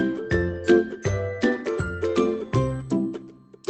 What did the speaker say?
(no speech)